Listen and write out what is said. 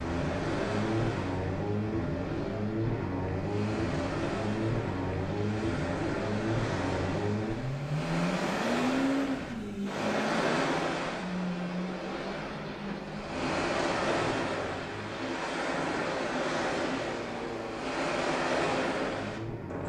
(no speech)